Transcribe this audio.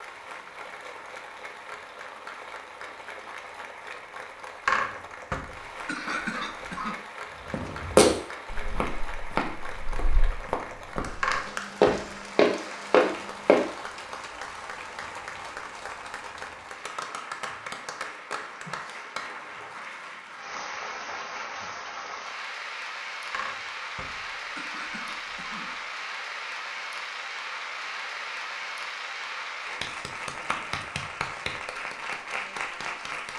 (no speech)